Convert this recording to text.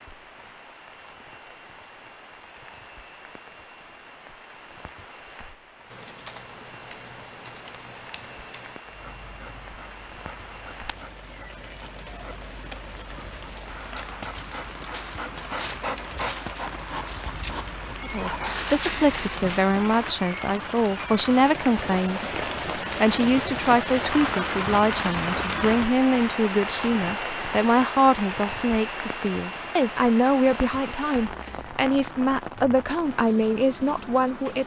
This afflicted her very much, as I saw, for she never complained, and she used to try so sweetly to oblige him, and to bring him into a good humour, that my heart has often ached to see it. Yes, I know we are behind time, and the Count, I mean, is not one who